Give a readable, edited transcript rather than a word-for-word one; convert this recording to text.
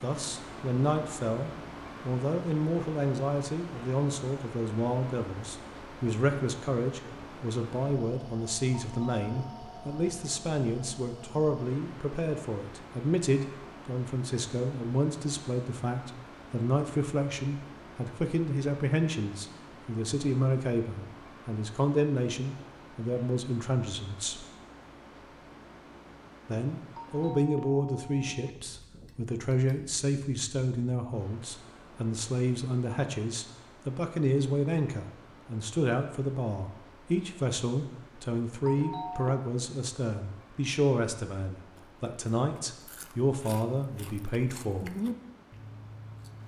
Thus, when night fell, although in mortal anxiety at the onslaught of those wild devils, whose reckless courage was a byword on the seas of the main, at least the Spaniards were tolerably prepared for it, admitted Don Francisco, and once displayed the fact that night's reflection had quickened his apprehensions for the city of Maracaibo and his condemnation of the Admiral's intransigence. Then, all being aboard the 3 ships, with the treasure safely stowed in their holds, and the slaves under hatches, the buccaneers weighed anchor and stood out for the bar, each vessel towing 3 piraguas astern. Be sure, Esteban, that tonight your father will be paid for.